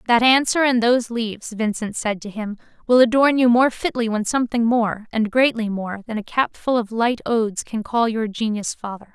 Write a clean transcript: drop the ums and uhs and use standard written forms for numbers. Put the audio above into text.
"That answer and those leaves," Vincent said to him, "will adorn you more fitly when something more, and greatly more, than a cap full of light odes can call your genius father."